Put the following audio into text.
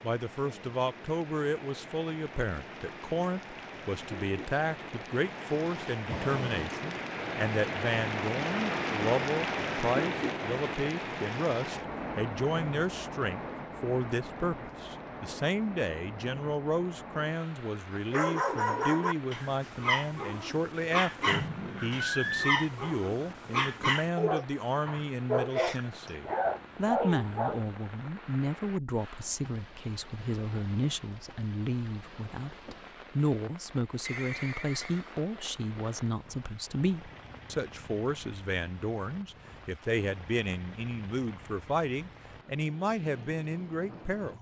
By the 1st of October it was fully apparent that Corinth was to be attacked with great force and determination, and that Van Dorn, Lovell, Price, Villapique, and Rust had joined their strength for this purpose. The same day General Rosecrans was relieved from duty with my command, and shortly after he succeeded Buell in the command of the army in Middle Tennessee. That man or woman never would drop a cigarette case with his or her initials and leave without it, nor smoke a cigarette in place he or she was not supposed to be. Such force as Van Dorn's, if they had been in any mood for fighting, and he might have been in great peril.